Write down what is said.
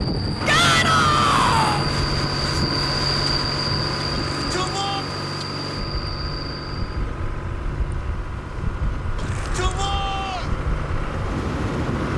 Got him! Come on! Come on!